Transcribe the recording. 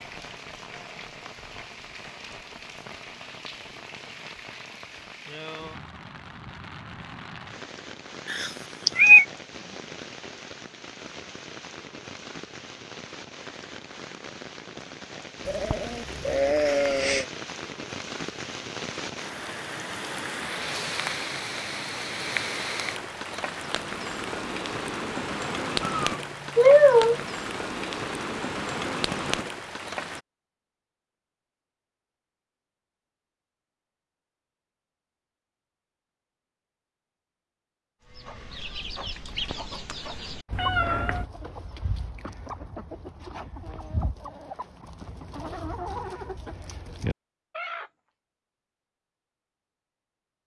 (no speech)